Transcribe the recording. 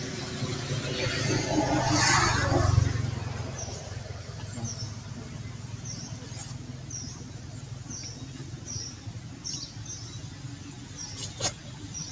(no speech)